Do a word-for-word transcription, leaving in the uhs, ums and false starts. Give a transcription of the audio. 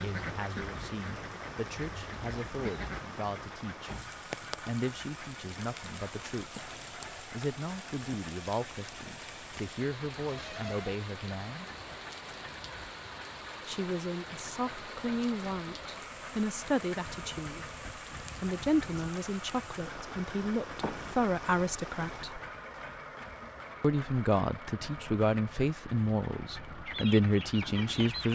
is as we have seen. The Church has authority from God to teach, and if she teaches nothing but the truth, is it not the duty of all Christians to hear her voice and obey her commands? She was in a soft clinging white, in a studied attitude, and the gentleman was in chocolate, and he looked a thorough aristocrat. Authority from God to teach regarding faith and morals, and in her teaching she is